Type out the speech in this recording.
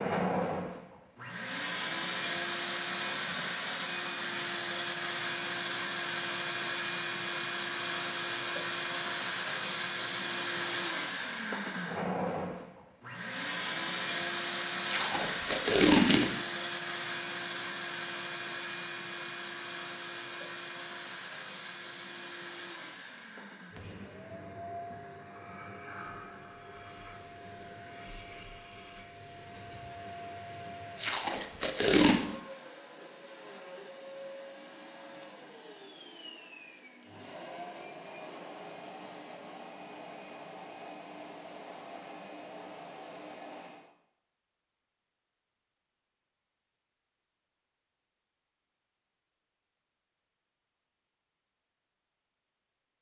(no speech)